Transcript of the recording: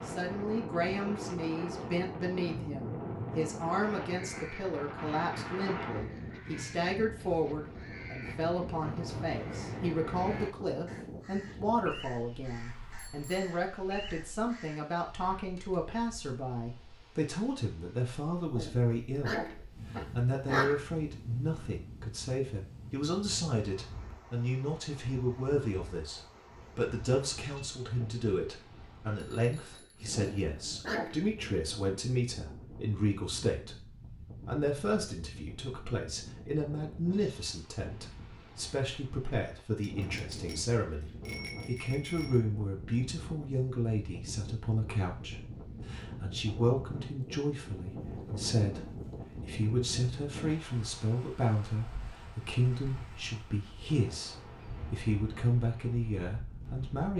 Suddenly, Graham's knees bent beneath him. His arm against the pillar collapsed limply. He staggered forward and fell upon his face. He recalled the cliff and waterfall again, and then recollected something about talking to a passerby. They told him that their father was very ill, and that they were afraid nothing could save him. He was undecided, and knew not if he were worthy of this, but the doves counselled him to do it, and at length he said yes. Demetrius went to meet her in regal state, and their first interview took place in a magnificent tent, specially prepared for the interesting ceremony. He came to a room where a beautiful young lady sat upon a couch, and she welcomed him joyfully and said, if he would set her free from the spell that bound her, the kingdom should be his, if he would come back in a year and marry